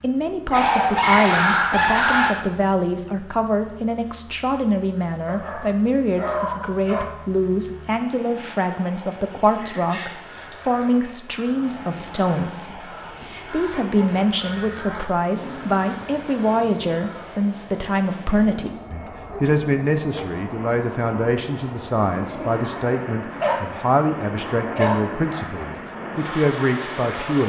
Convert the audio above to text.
In many parts of the island, the bottoms of the valleys are covered in an extraordinary manner by myriads of great, loose, angular fragments of the quartz rock, forming streams of stones. These have been mentioned with surprise by every voyager since the time of Pernety. It has been necessary to lay the foundations of the science by the statement of highly abstract general principles, which we have reached by purely